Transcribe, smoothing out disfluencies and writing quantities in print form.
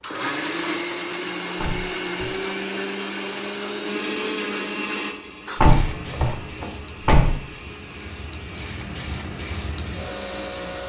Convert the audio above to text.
(no speech)